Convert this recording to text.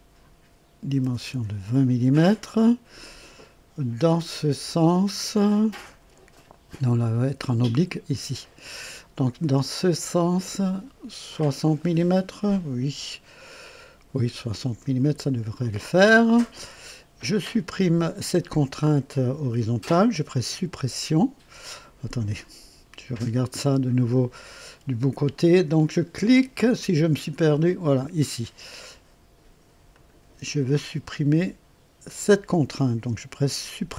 dimension de 20 mm. Dans ce sens, on va être en oblique ici. Donc dans ce sens, 60 mm, oui, 60 mm, ça devrait le faire. Je supprime cette contrainte horizontale, je presse suppression. Attendez, je regarde ça de nouveau du bon côté. Donc je clique, si je me suis perdu, voilà, ici. Je veux supprimer cette contrainte, donc je presse supprimer.